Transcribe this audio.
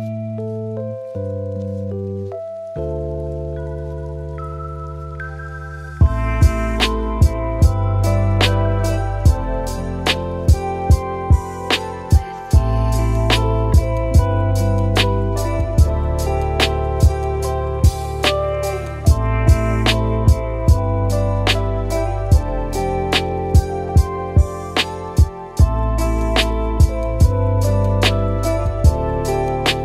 (no speech)